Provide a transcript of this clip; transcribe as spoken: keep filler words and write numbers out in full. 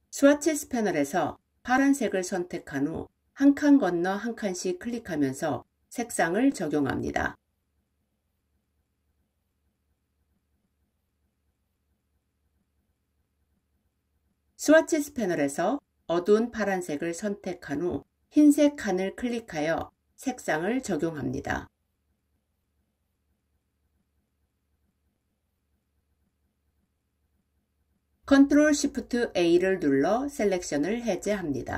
스와치스 패널에서 파란색을 선택한 후 한 칸 건너 한 칸씩 클릭하면서 색상을 적용합니다. 스와치스 패널에서 어두운 파란색을 선택한 후 흰색 칸을 클릭하여 색상을 적용합니다. 컨트롤 쉬프트 에이를 눌러 셀렉션을 해제합니다.